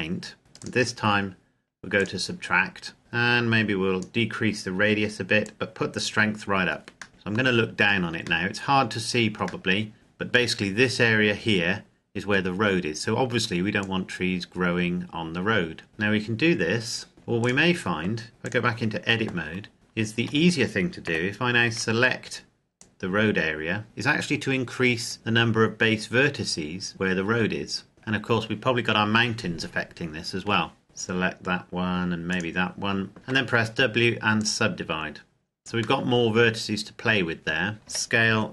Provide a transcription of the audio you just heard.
paint. This time we'll go to subtract, and maybe we'll decrease the radius a bit, but put the strength right up. So I'm going to look down on it now. It's hard to see probably, but basically this area here is where the road is. So obviously we don't want trees growing on the road. Now we can do this, or we may find, if I go back into edit mode, is the easier thing to do, if I now select the road area, is actually to increase the number of base vertices where the road is. And of course we've probably got our mountains affecting this as well. Select that one and maybe that one, and then press W and subdivide. So we've got more vertices to play with there. Scale